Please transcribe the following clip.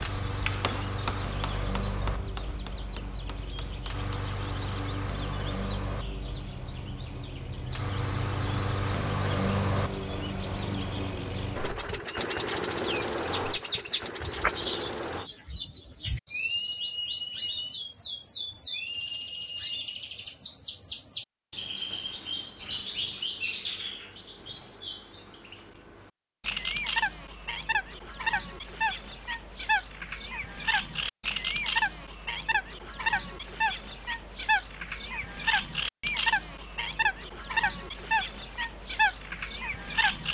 (no speech)